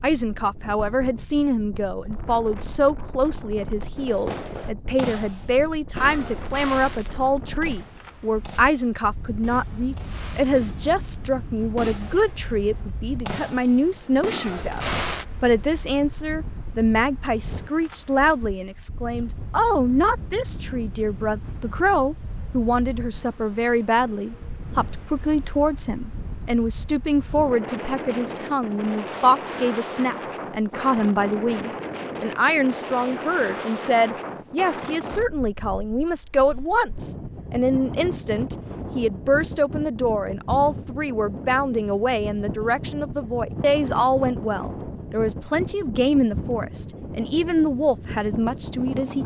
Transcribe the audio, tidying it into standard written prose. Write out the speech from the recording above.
Eisenkopf, however, had seen him go, and followed so closely at his heels that Peter had barely time to clamber up a tall tree, where Eisenkopf could not reach. "It has just struck me what a good tree it would be to cut my new snowshoes out of." But at this answer the Magpie screeched loudly and exclaimed, "Oh, not this tree, dear brother!" The Crow, who wanted her supper very badly, hopped quickly towards him, and was stooping forward to peck at his tongue when the Fox gave a snap and caught him by the wing. And Ironstrong heard and said, "Yes, he is certainly calling. We must go at once." And in an instant he had burst open the door, and all three were bounding away in the direction of the voice. For days all went well. There was plenty of game in the forest, and even the wolf had as much to eat as he